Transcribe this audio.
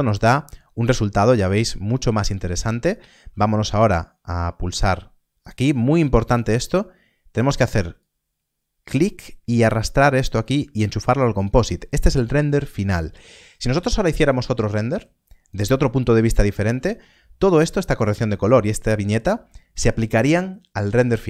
nos da un resultado, ya veis, mucho más interesante. Vámonos ahora a pulsar aquí, muy importante esto, tenemos que hacer clic y arrastrar esto aquí y enchufarlo al composite. Este es el render final. Si nosotros ahora hiciéramos otro render, desde otro punto de vista diferente, todo esto, esta corrección de color y esta viñeta, se aplicarían al render final.